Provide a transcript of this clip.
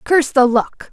Curse the luck.